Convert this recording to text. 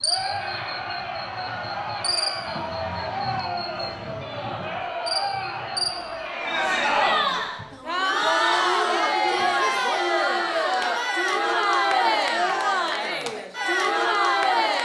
(no speech)